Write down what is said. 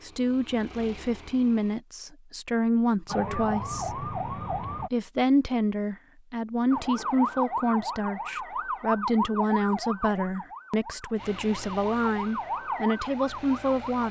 Stew gently 15 minutes, stirring once or twice. If then tender, add 1 teaspoonful cornstarch rubbed into 1 ounce of butter, mixed with the juice of a lime, and a tablespoonful of water.